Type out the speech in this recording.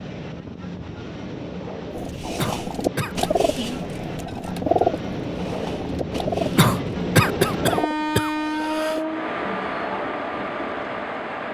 (no speech)